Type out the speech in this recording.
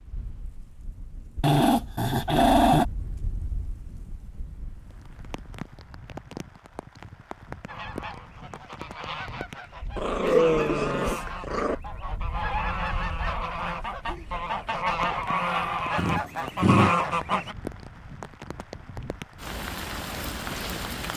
(no speech)